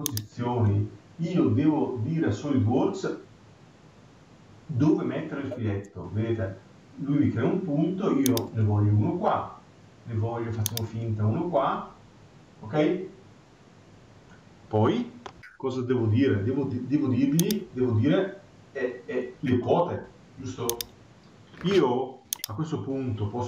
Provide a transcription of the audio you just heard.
posizioni io devo dire a SolidWorks dove mettere il filetto. Vedete, lui mi crea un punto, io ne voglio uno qua, ne voglio, facciamo finta, uno qua, ok? Poi cosa devo dire? Devo dire le quote, giusto? Io a questo punto posso